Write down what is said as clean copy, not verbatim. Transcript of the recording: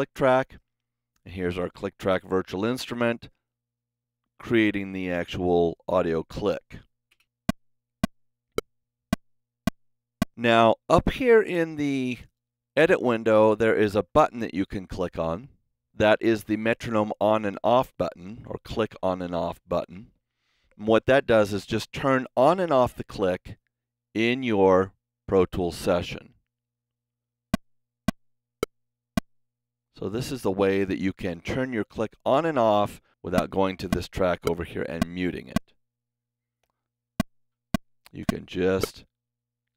ClickTrack. And here's our ClickTrack virtual instrument, creating the actual audio click. Now, up here in the edit window, there is a button that you can click on. That is the metronome on and off button, or click on and off button. And what that does is just turn on and off the click in your Pro Tools session. So this is the way that you can turn your click on and off without going to this track over here and muting it. You can just